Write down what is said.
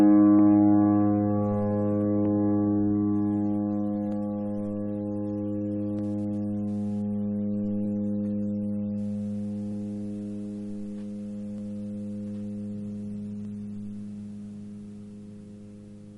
(no speech)